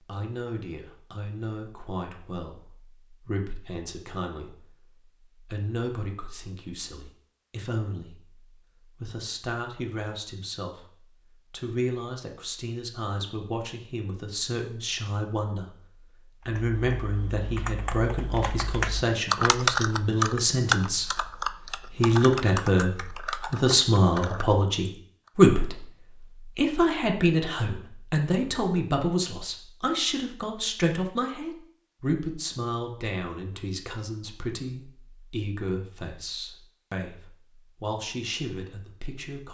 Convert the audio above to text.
"I know, dear, I know quite well," Rupert answered kindly, "and nobody could think you silly. If only—" With a start he roused himself, to realise that Christina's eyes were watching him with a certain shy wonder, and remembering that he had broken off his conversation almost in the middle of a sentence, he looked at her with a smile of apology. "Rupert, if I had been at home and they told me Baba was lost, I should have gone straight off my head." Rupert smiled down into his cousin's pretty, eager face, grave, while she shivered at the picture of